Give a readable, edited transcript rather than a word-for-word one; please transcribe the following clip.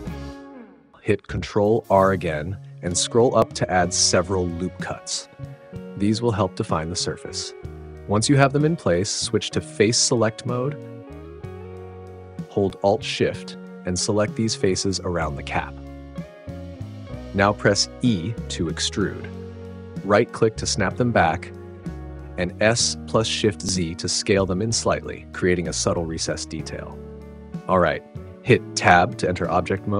Hit Ctrl-R again and scroll up to add several loop cuts. These will help define the surface. Once you have them in place, switch to Face Select mode. Hold Alt-Shift and select these faces around the cap. Now press E to extrude. Right-click to snap them back, and S plus Shift-Z to scale them in slightly, creating a subtle recessed detail. Alright, hit Tab to enter object mode.